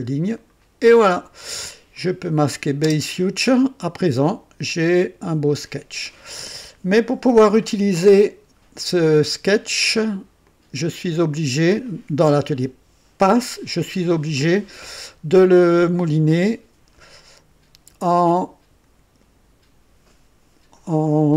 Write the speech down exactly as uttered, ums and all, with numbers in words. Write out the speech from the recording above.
ligne. Et voilà, je peux masquer Base Future. À présent, j'ai un beau sketch. Mais pour pouvoir utiliser ce sketch, je suis obligé, dans l'atelier Pass, je suis obligé de le mouliner en, en